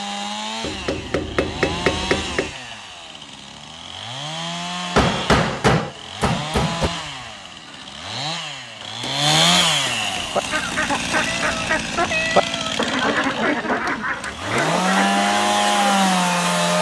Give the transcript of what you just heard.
(no speech)